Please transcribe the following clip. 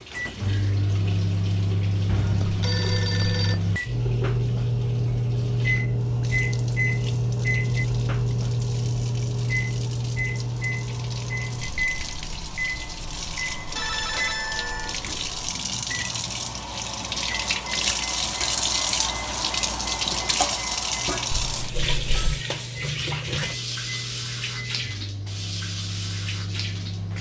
(no speech)